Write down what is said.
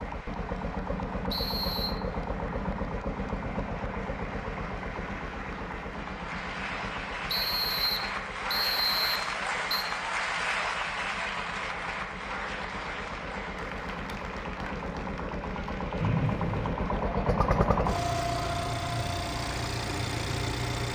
(no speech)